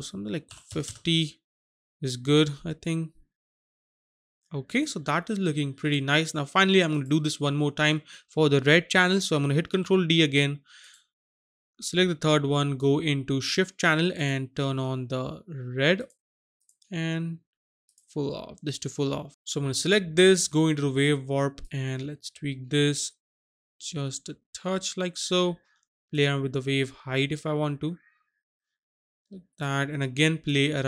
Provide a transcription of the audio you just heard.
something like 50 is good, I think. Okay, so that is looking pretty nice. Now finally I'm going to do this one more time for the red channel. So I'm going to hit Ctrl D again, select the third one, go into shift channel and turn on the red and full off, this to full off. So I'm going to select this, go into the wave warp, and let's tweak this just a touch like so. Play around with the wave height if I want to, like that, and again play around